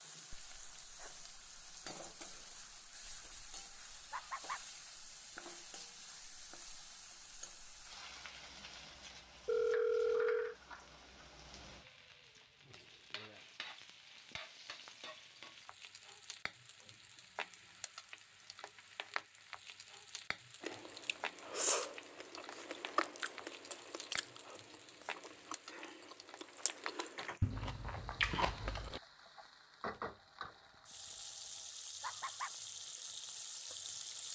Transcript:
(no speech)